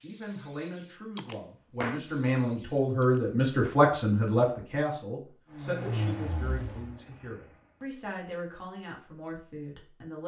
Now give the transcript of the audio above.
Even Helena Truslove, when Mr. Manley told her that Mr. Flexen had left the castle, said that she was very pleased to hear it. Every side they were calling out for more food, and the